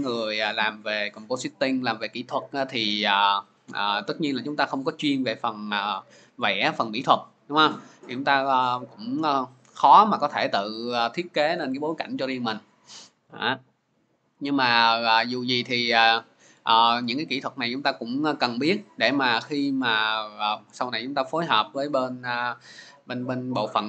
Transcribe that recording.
người làm về compositing, làm về kỹ thuật thì tất nhiên là chúng ta không có chuyên về phần vẽ, phần mỹ thuật, đúng không? Thì chúng ta cũng khó mà có thể tự thiết kế nên cái bối cảnh cho riêng mình. Nhưng mà dù gì thì những cái kỹ thuật này chúng ta cũng cần biết để mà khi mà sau này chúng ta phối hợp với bên bộ phận